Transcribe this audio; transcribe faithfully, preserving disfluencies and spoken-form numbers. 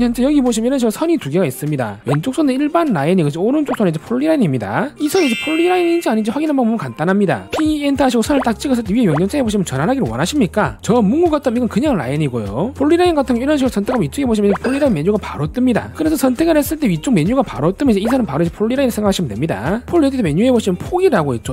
현재 여기 보시면은 저 선이 두 개가 있습니다. 왼쪽 선은 일반 라인이고 오른쪽 선은 이제 폴리라인입니다. 이 선이 이제 폴리라인인지 아닌지 확인한 방법은 간단합니다. 피 엔터 하시고 선을 딱 찍어서 위에 명령창에 보시면 전환하기를 원하십니까? 저 문구 같다면 이건 그냥 라인이고요. 폴리라인 같은 경우 이런 식으로 선택하면 위쪽에 보시면 폴리라인 메뉴가 바로 뜹니다. 그래서 선택을 했을 때 위쪽 메뉴가 바로 뜨면 이제 이 선은 바로 이제 폴리라인 생각하시면 됩니다. 폴 에디트 메뉴에 보시면 폭이라고 있죠.